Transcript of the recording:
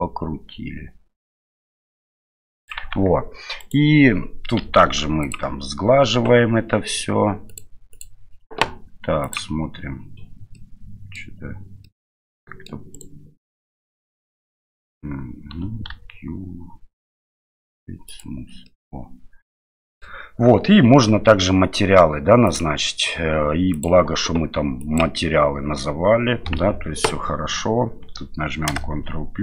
покрутили. Вот. И тут также мы там сглаживаем это все. Так, смотрим. Что-то. Вот, и можно также материалы, да, назначить. И благо, что мы там материалы называли, да, то есть все хорошо. Тут нажмем Ctrl+.